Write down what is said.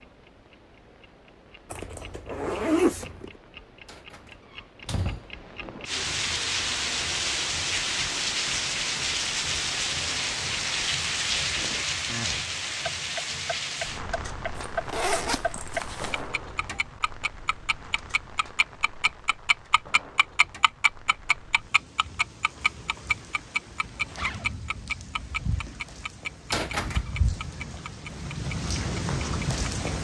(no speech)